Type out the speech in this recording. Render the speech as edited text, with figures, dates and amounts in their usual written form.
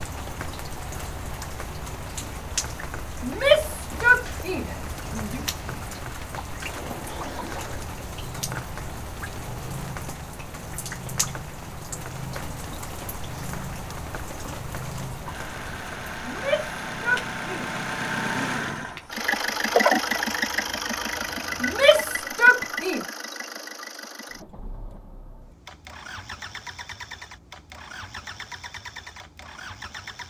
Mr. Penis.